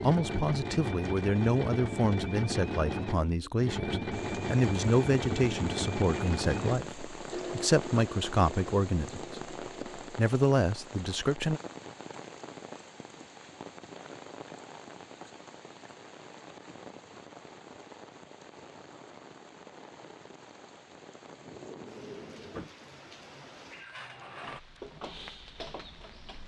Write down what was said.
Almost positively were there no other forms of insect life upon these glaciers, and there was no vegetation to support insect life, except microscopic organisms. Nevertheless, the description